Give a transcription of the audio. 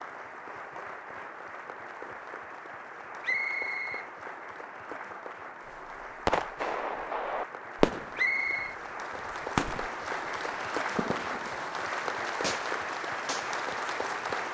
(no speech)